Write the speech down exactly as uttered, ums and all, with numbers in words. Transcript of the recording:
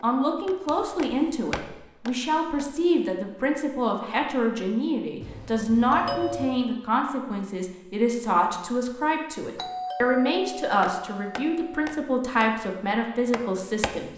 On looking closely into it, we shall perceive that the principle of heterogeneity does not contain the consequences it is sought to ascribe to it. It remains to us to review the principal types of metaphysical systems,